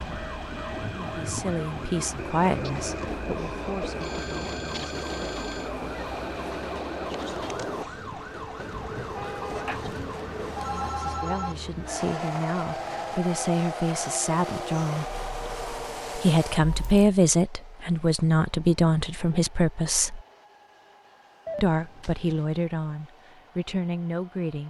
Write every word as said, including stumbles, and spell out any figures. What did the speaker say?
Be silly in peace and quietness, but will force me to go. Well, he shouldn't see her now, for they say her face is sad and drawn. He had come to pay a visit, and was not to be daunted from his purpose. Dark, but he loitered on, returning no greeting